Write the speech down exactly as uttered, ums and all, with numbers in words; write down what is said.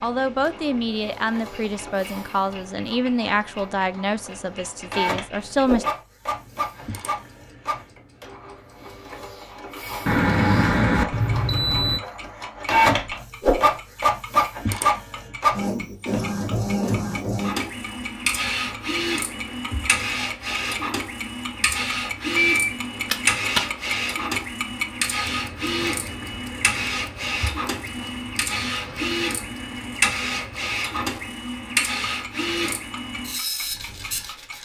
Although both the immediate and the predisposing causes and even the actual diagnosis of this disease are still mis-